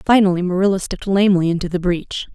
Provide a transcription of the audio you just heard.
Finally, Marilla stepped lamely into the breach.